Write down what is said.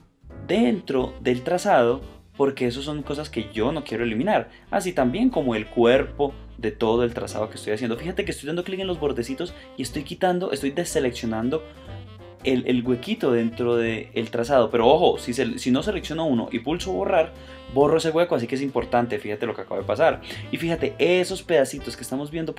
dentro del trazado, porque eso son cosas que yo no quiero eliminar, así también como el cuerpo de todo el trazado que estoy haciendo. Fíjate que estoy dando clic en los bordecitos y estoy deseleccionando el huequito dentro del trazado, pero ojo, si no selecciono uno y pulso borrar, borro ese hueco, así que es importante, fíjate lo que acaba de pasar. Y fíjate, esos pedacitos que estamos viendo